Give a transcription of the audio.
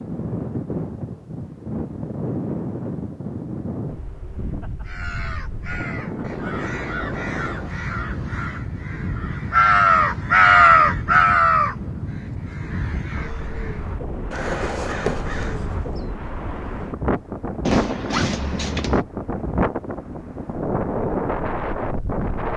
(no speech)